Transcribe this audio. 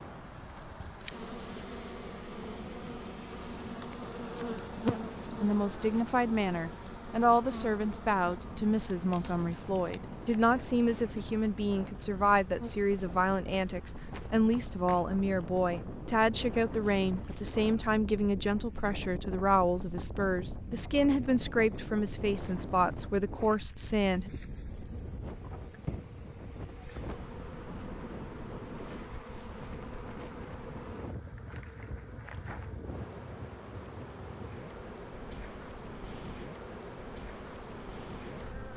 in the most dignified manner, and all the servants bowed to Mrs. Montgomery Floyd. It did not seem as if a human being could survive that series of violent antics, and least of all a mere boy. Tad shook out the rein, at the same time giving a gentle pressure to the rowels of his spurs. The skin had been scraped from his face in spots where the coarse sand